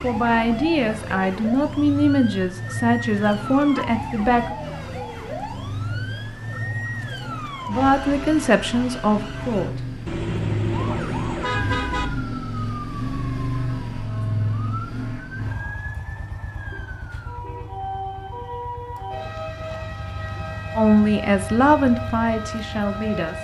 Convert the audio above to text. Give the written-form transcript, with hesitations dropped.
For by ideas, I do not mean images such as are formed at the back, but the conceptions of thought. Only as love and piety shall lead us,